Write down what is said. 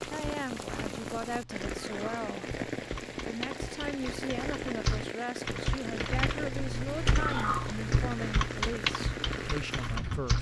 Diane, glad you got out of it so well. The next time you see anything of those rascals, you had better lose no time in informing the police. Location of my first.